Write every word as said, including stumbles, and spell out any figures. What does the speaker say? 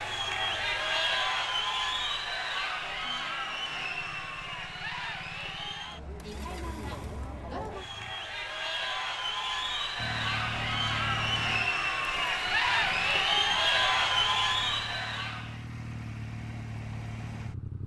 (no speech)